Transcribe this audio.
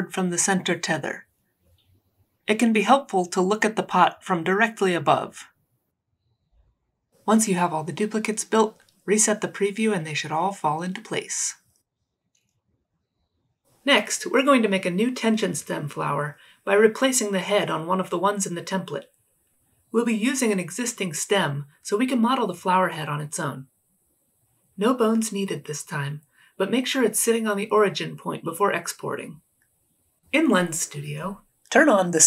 from the center tether. It can be helpful to look at the pot from directly above. Once you have all the duplicates built, reset the preview and they should all fall into place. Next, we're going to make a new tension stem flower by replacing the head on one of the ones in the template. We'll be using an existing stem, so we can model the flower head on its own. No bones needed this time, but make sure it's sitting on the origin point before exporting. In Lens Studio, turn on the